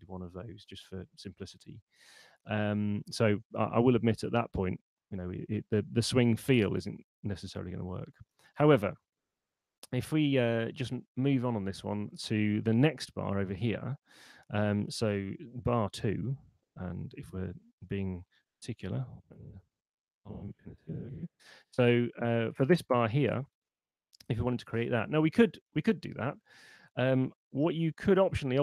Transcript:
one of those just for simplicity. So I will admit at that point, the swing feel isn't necessarily going to work. However, if we just move on this one to the next bar over here, so bar 2, and if we're being particular, so for this bar here, if we wanted to create that, now we could do that. What you could optionally